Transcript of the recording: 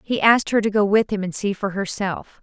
He asked her to go with him and see for herself.